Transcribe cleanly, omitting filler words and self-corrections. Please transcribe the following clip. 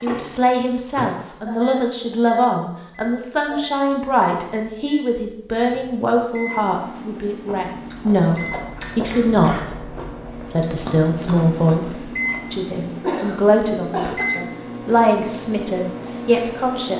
He would slay himself, and the lovers should love on, and the sun shine bright, and he with his burning woeful heart would be at rest. No, he could not, said the still small voice to him, and gloated on the picture, lying smitten, yet conscious